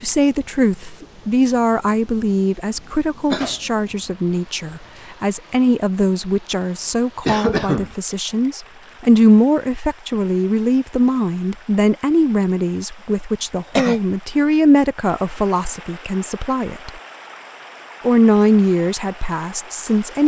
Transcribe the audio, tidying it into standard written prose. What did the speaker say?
To say the truth, these are, I believe, as critical discharges of nature as any of those which are so called by the physicians, and do more effectually relieve the mind than any remedies with which the whole materia medica of philosophy can supply it. For 9 years had passed since any